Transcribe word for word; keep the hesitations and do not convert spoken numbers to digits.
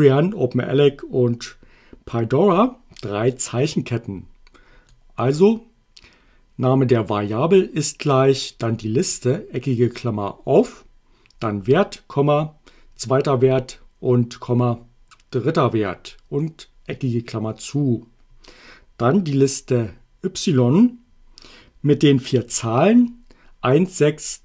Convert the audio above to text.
OpenALEC und Pydora drei Zeichenketten. Also Name der Variable ist gleich dann die Liste, eckige Klammer auf, dann Wert, Komma, zweiter Wert und Komma, dritter Wert und eckige Klammer zu. Dann die Liste y mit den vier Zahlen eins, sechs,